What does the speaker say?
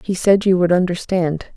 He said you would understand.